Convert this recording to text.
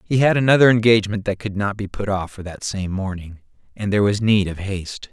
He had another engagement that could not be put off for that same morning, and there was need of haste.